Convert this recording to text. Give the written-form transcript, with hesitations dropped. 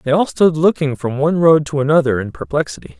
They all stood looking from one road to another in perplexity.